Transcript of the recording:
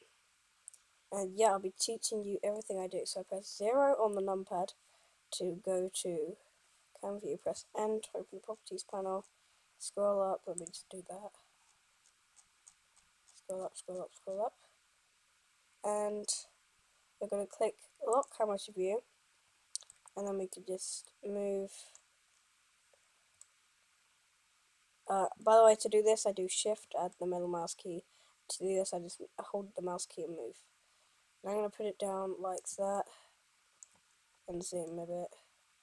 And yeah, I'll be teaching you everything I do. So I press 0 on the numpad to go to Cam View, press N to open the properties panel, scroll up, let me just do that, scroll up, and we're going to click lock camera to view, and then we can just move. By the way, to do this I do shift, add the middle mouse key. To do this I just hold the mouse key and move. And I'm going to put it down like that and zoom a bit.